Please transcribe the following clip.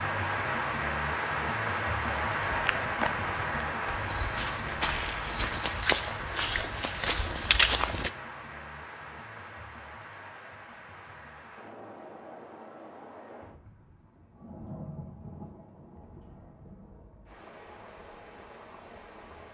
(no speech)